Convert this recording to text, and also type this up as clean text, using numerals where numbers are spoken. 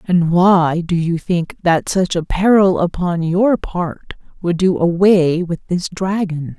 And why do you think that such a peril upon your part would do away with this dragon?